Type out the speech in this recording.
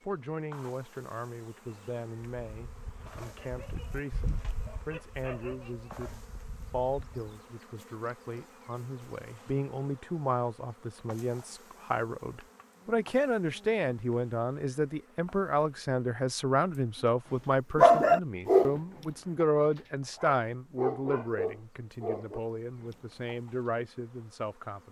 Before joining the Western Army, which was then in May, encamped at Driessen, Prince Andrew visited Bald Hills, which was directly on his way, being only 2 miles off the Smolensk high road. What I can't understand, he went on, is that the Emperor Alexander has surrounded himself with my personal enemies, whom Witzengerode and Stein were deliberating, continued Napoleon with the same derisive and self-confidence.